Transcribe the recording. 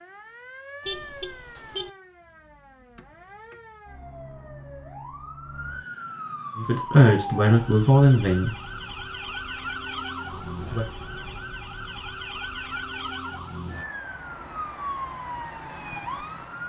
If it hurts, the bonus was all in vain.